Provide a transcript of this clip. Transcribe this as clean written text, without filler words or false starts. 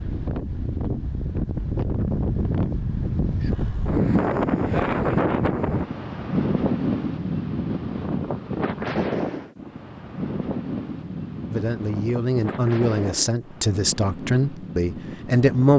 Evidently yielding an unwilling assent to this doctrine, and at moments